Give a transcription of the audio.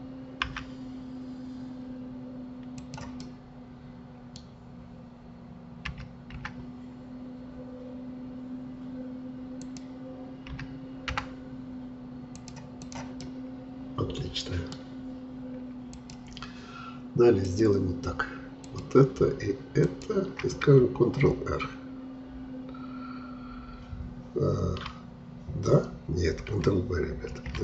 Отлично. Далее сделаем вот так. Вот это и скажем Ctrl-R. Да? Нет, Ctrl-V, ребята.